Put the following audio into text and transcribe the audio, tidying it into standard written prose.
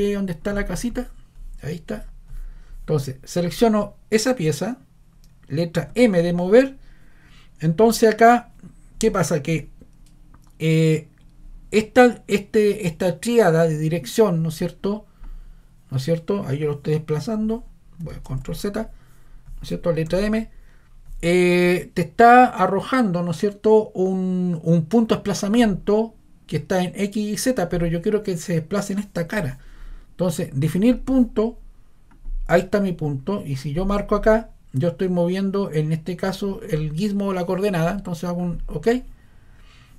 donde está la casita, ahí está. Entonces selecciono esa pieza, letra M de mover. Entonces acá, ¿qué pasa? Que esta tríada de dirección, ¿no es cierto? Ahí yo lo estoy desplazando, voy a control Z, ¿no es cierto? Letra M, te está arrojando, ¿no es cierto? Un punto de desplazamiento que está en X y Z, pero yo quiero que se desplace en esta cara. Entonces, definir punto, ahí está mi punto, y si yo marco acá, yo estoy moviendo en este caso el gizmo o la coordenada. Entonces hago un OK,